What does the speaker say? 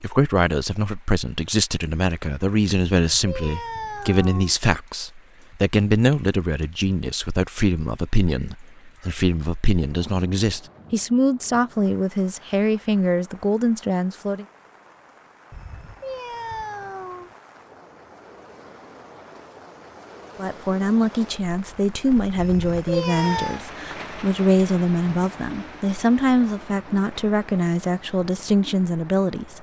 If great riders have not at present existed in America, the reason is very simply given in these facts. There can be no literary genius without freedom of opinion, and freedom of opinion does not exist. He smoothed softly with his hairy fingers the golden strands floating. But for an unlucky chance, they too might have enjoyed the advantages which raise other men above them. They sometimes affect not to recognize actual distinctions and abilities.